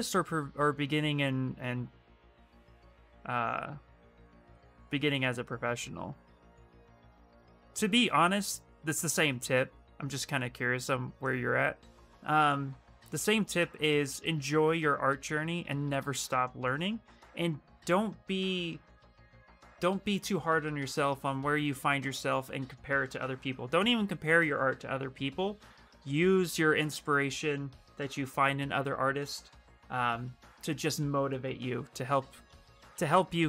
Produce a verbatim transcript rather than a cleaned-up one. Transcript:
or, or beginning and and uh, beginning as a professional? To be honest, it's the same tip. I'm just kind of curious on where you're at. Um, the same tip is enjoy your art journey and never stop learning, and don't be don't be too hard on yourself on where you find yourself and compare it to other people. Don't even compare your art to other people. Use your inspiration that you find in other artists um, to just motivate you, to help to help you